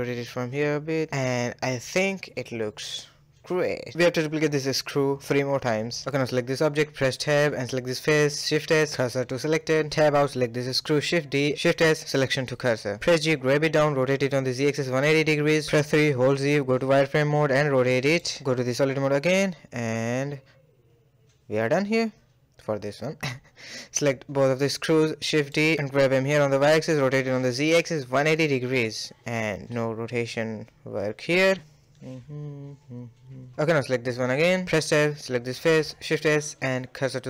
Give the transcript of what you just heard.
rotate it from here a bit, and I think it looks great. We have to duplicate this screw 3 more times. Okay, now select this object, press tab and select this face, shift S, cursor to selected, tab out, select this screw, shift D, shift S, selection to cursor. Press G, grab it down, rotate it on the Z axis 180 degrees, press 3, hold Z, go to wireframe mode and rotate it. Go to the solid mode again, and we are done here for this one. Select both of the screws, shift D and grab them here on the Y axis, rotate it on the Z axis 180 degrees, and no rotation work here. Okay, now select this one again, press tab, select this face, shift S and cursor to